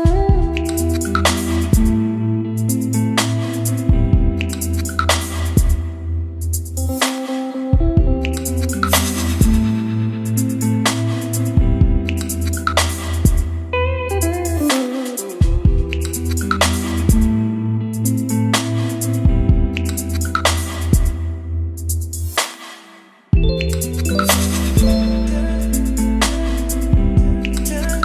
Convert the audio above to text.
(no speech)